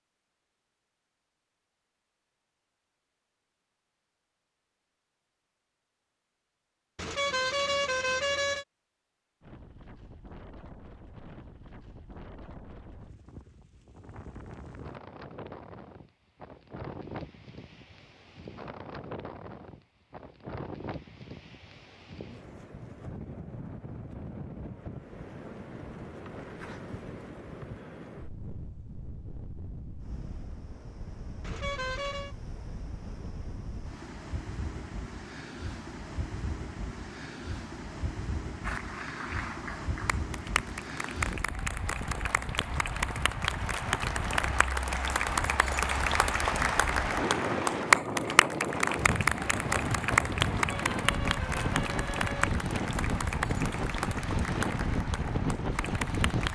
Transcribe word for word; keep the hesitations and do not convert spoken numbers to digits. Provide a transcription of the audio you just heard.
(no speech)